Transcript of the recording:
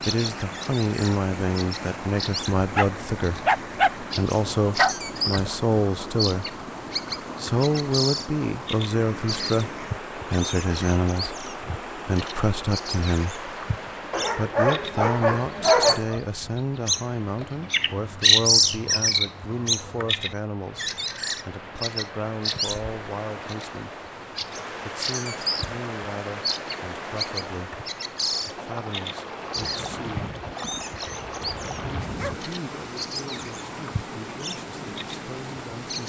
It is the honey in my veins that maketh my blood thicker, and also my soul stiller. So will it be, O Zarathustra, answered his animals, and pressed up to him. But wilt thou not today ascend a high mountain? Or if the world be as a gloomy forest of animals, and a pleasure ground for all wild huntsmen, it seemeth to me rather, and preferably, a fathomless oak sea. It is the speed of the gales of truth, and graciously disposes unto